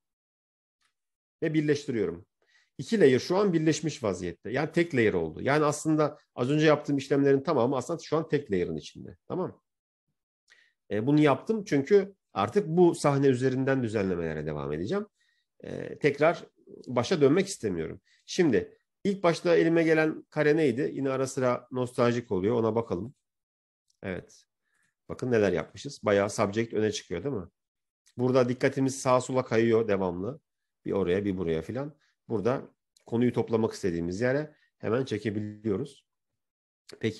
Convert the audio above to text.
Ve birleştiriyorum. 2 layer şu an birleşmiş vaziyette. Yani tek layer oldu. Yani aslında az önce yaptığım işlemlerin tamamı aslında şu an tek layer'ın içinde. Tamam. Bunu yaptım çünkü artık bu sahne üzerinden düzenlemelere devam edeceğim. Tekrar başa dönmek istemiyorum. Şimdi ilk başta elime gelen kare neydi? Yine ara sıra nostaljik oluyor. Ona bakalım. Evet. Bakın neler yapmışız. Bayağı subject öne çıkıyor değil mi? Burada dikkatimiz sağa sola kayıyor devamlı. Bir oraya bir buraya filan. Burada konuyu toplamak istediğimiz yere hemen çekebiliyoruz. Peki